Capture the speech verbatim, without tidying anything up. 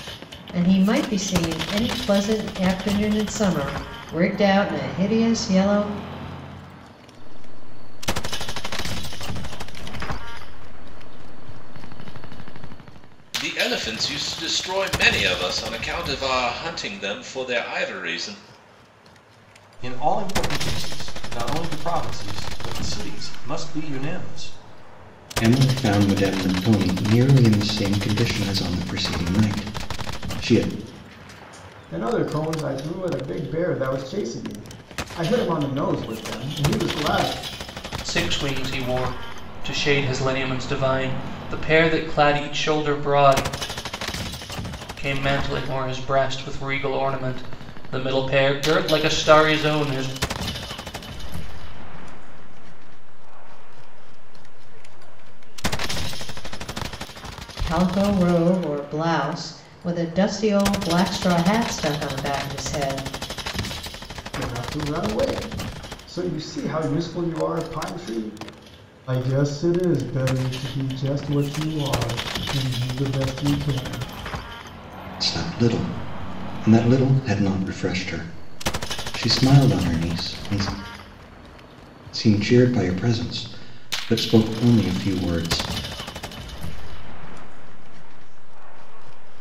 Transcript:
And he might be seen any pleasant afternoon in summer, rigged out in a hideous yellow The elephants used to destroy many of us on account of our hunting them for their ivories. And in all important cases, not only the provinces, but the cities must be unanimous. Emily found Madame Montoni nearly in the same condition as on the preceding night. She had... In other cones, I threw at a big bear that was chasing me. I hit him on the nose with them, and he was glad. Six wings he wore, to shade his lineaments divine. The pair that clad each shoulder broad came mantling o'er his breast with regal ornament. The middle pair girt like a starry zone his calico robe or blouse with a dusty old black straw hat stuck on the back of his head. You have to run away. So you see how useful you are, Pine Tree? I guess it is better to be just what you are and do the best you can. Slept little, and that little had not refreshed her. She smiled on her niece, and seemed cheered by her presence, but spoke only a few words.